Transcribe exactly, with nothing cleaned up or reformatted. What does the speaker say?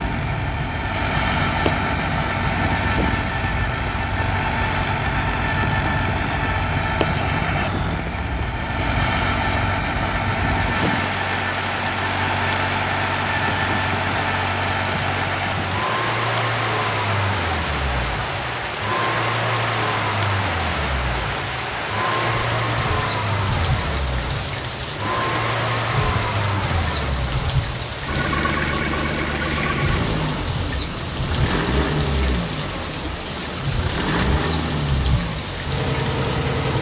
(no speech)